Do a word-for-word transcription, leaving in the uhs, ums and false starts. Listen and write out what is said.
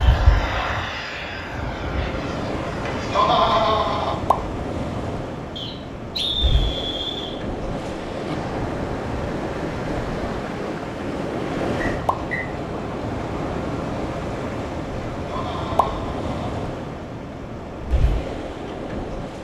(no speech)